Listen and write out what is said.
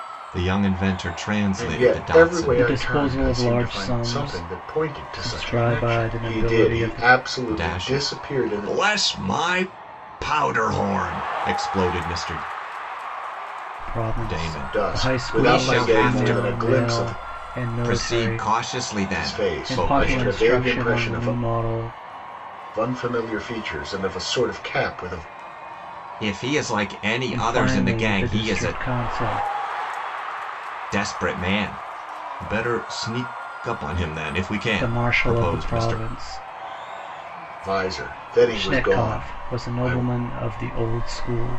The young inventor translated the dots. The disposal of large sums, subscribed by the nobility of the absolutely disappeared in the... Bless my powder horn! Exploded Mr. Damon. Dust. We shall have to a glimpse of and proceed cautiously then. His face had a vague impression of unfamiliar features and of a sort of cap with a... If he is like any others in the gang, he is a desperate man. Better sneak up on him then, if we can. The marshal of the province. Visor. Then he was gone. Was a nobleman of the old school.